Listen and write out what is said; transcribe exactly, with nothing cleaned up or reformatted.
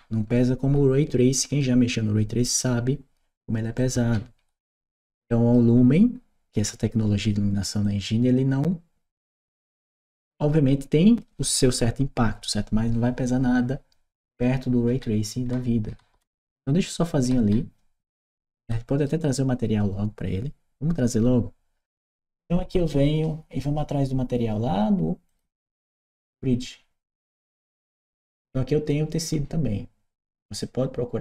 Não pesa como o Ray Trace. Quem já mexeu no Ray Trace sabe como ele é pesado. Então o Lumen, que é essa tecnologia de iluminação da engine, ele não... Obviamente tem o seu certo impacto, certo? Mas não vai pesar nada perto do Ray Tracing da vida. Então deixa o sofazinho ali. A gente pode até trazer o material logo para ele. Vamos trazer logo? Então aqui eu venho e vamos atrás do material lá no Bridge. Então aqui eu tenho o tecido também. Você pode procurar